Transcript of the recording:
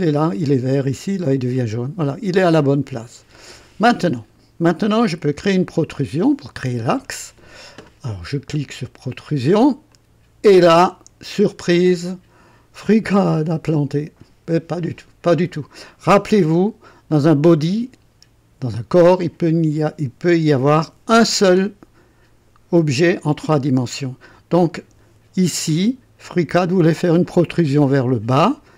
Et là, il est vert ici, là, il devient jaune. Voilà, il est à la bonne place. Maintenant, je peux créer une protrusion pour créer l'axe. Alors, je clique sur protrusion. Et là, surprise, fricade à planter. Mais pas du tout, pas du tout. Rappelez-vous, dans un body, dans un corps, il peut y avoir un seul objet en 3 dimensions. Donc, ici, fricade voulait faire une protrusion vers le bas.